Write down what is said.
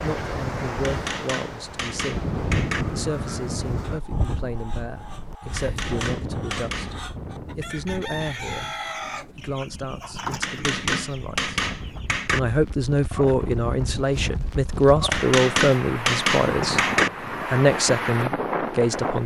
not anything worthwhile to be seen. The surfaces seem perfectly plain and bare, except for the inevitable dust. If there's no air here, he glanced out into the visible sunlight. And I hope there's no flaw in our insulation. Myth grasped the roll firmly with his pliers, and next second gazed upon